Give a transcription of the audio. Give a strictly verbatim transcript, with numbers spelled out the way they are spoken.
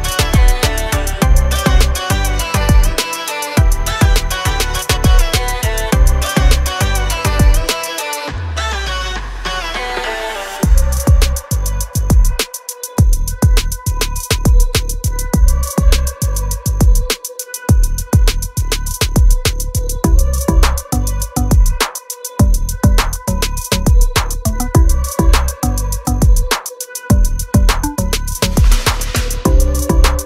(no speech)